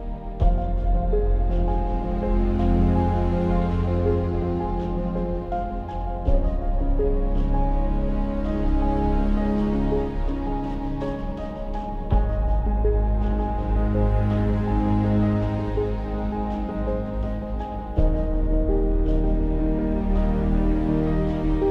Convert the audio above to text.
(no speech)